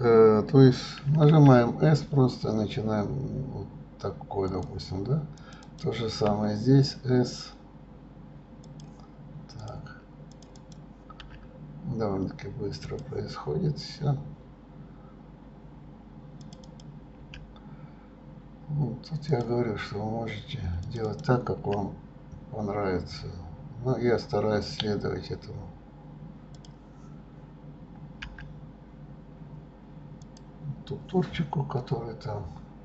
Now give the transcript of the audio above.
То есть нажимаем S просто и начинаем вот такой, допустим, да. То же самое здесь S. Так. Довольно-таки быстро происходит все. Вот тут я говорю, что вы можете делать так, как вам понравится. Но я стараюсь следовать этому. Туторчику, который там